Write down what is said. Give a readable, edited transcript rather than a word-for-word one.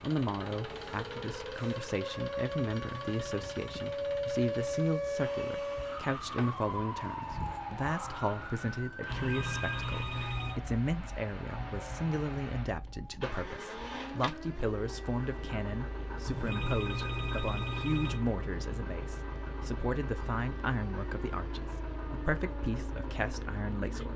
On the morrow after this conversation every member of the association received a sealed circular, couched in the following terms: The vast hall presented a curious spectacle. Its immense area was singularly adapted to the purpose. Lofty pillars formed of cannon, superimposed upon huge mortars as a base, supported the fine ironwork of the arches, a perfect piece of cast-iron lacework.